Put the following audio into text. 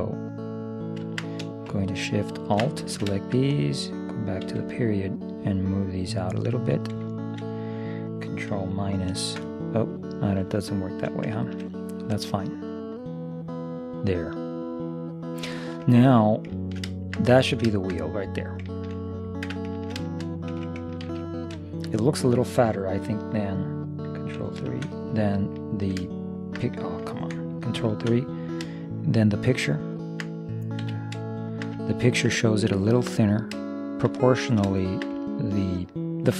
Going to Shift Alt, select these, go back to the period and move these out a little bit. Control minus. Oh, and it doesn't work that way, huh? That's fine. There. Now, that should be the wheel right there. It looks a little fatter, I think, than Control 3, than the Control 3, than the picture. The picture shows it a little thinner. Proportionally, the